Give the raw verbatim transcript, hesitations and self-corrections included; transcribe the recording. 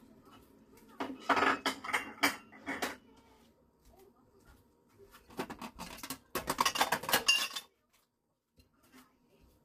(no speech)